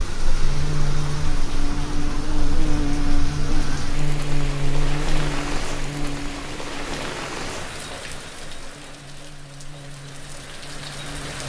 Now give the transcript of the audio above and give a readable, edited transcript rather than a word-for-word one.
(no speech)